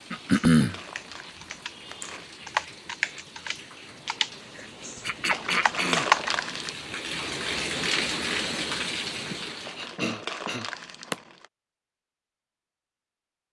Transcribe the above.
(no speech)